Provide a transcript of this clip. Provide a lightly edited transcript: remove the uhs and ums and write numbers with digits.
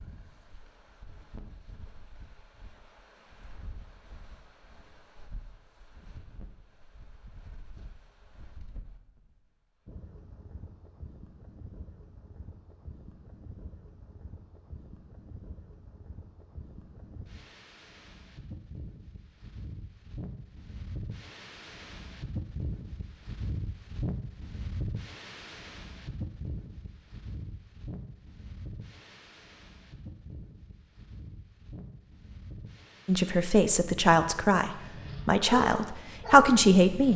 Of her face at the child's cry. My child? How can she hate me?